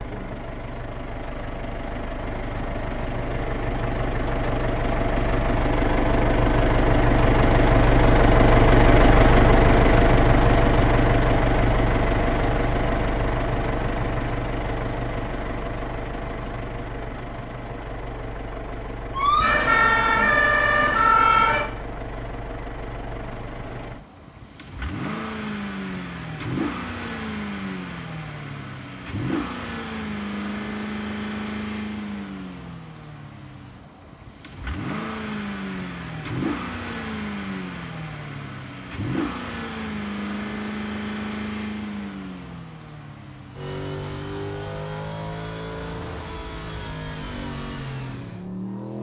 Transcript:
(no speech)